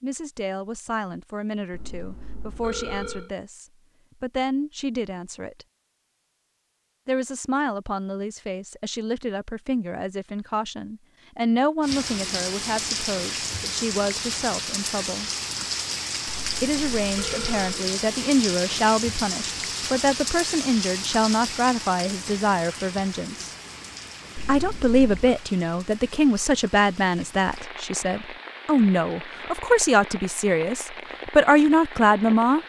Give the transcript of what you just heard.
Mrs. Dale was silent for a minute or two before she answered this, but then she did answer it. There was a smile upon Lily's face as she lifted up her finger as if in caution, and no one looking at her would have supposed that she was herself in trouble. It is arranged, apparently, that the injurer shall be punished, but that the person injured shall not gratify his desire for vengeance. "I don't believe a bit, you know, that the king was such a bad man as that," she said. "Oh, no, of course he ought to be serious. But are you not glad, Mamma,